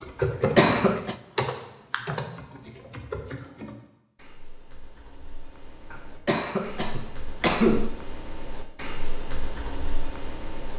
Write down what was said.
(no speech)